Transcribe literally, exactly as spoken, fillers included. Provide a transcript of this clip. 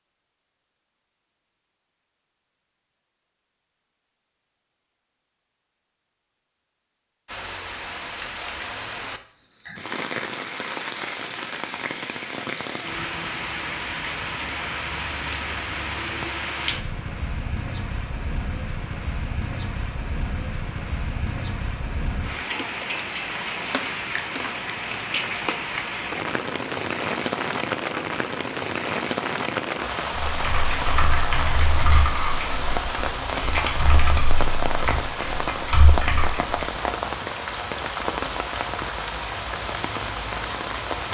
(no speech)